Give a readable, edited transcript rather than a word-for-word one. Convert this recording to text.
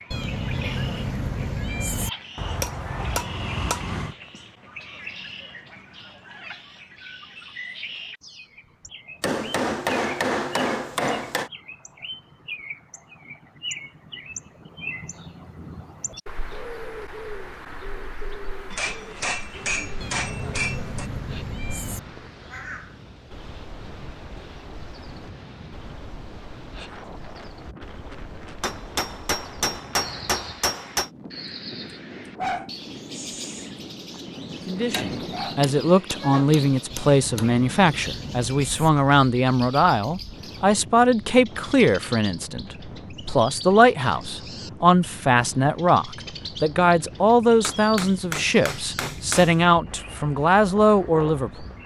As it looked on leaving its place of manufacture. As we swung around the Emerald Isle, I spotted Cape Clear for an instant, plus the lighthouse on Fastnet Rock that guides all those thousands of ships setting out from Glasgow or Liverpool.